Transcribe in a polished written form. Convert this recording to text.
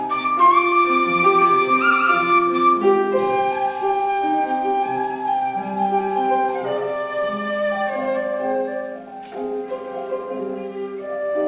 (no speech)